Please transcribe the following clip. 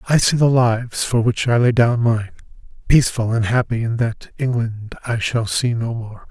I see the lives for which I lay down mine, peaceful and happy in that England I shall see no more.